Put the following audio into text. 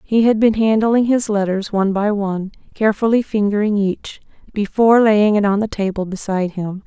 He had been handling his letters one by one, carefully fingering each, before laying it on the table beside him.